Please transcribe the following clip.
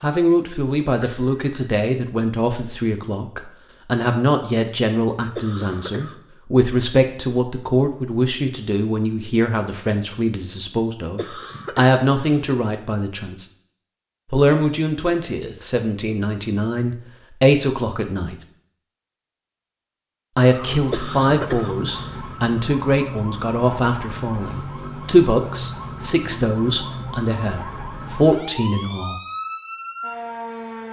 Having wrote fully by the felucca today that went off at 3 o'clock, and have not yet General Acton's answer, with respect to what the court would wish you to do when you hear how the French fleet is disposed of, I have nothing to write by the trans. Palermo, June 20th, 1799, 8 o'clock at night. I have killed 5 boars, and 2 great ones got off after falling, 2 bucks, 6 does, and a hare, 14 in all.